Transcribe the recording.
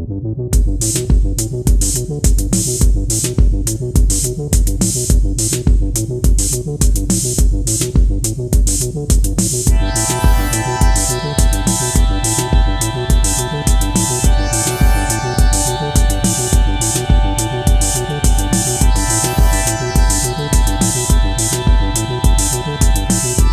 (no speech)